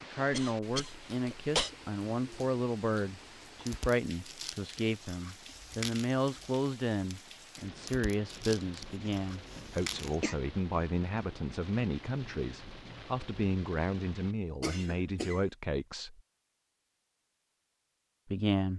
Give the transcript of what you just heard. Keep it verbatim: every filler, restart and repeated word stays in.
Cardinal worked in a kiss on one poor little bird, too frightened to escape him. Then the males closed in, and serious business began. Oats are also eaten by the inhabitants of many countries, after being ground into meal and made into oat cakes. Began.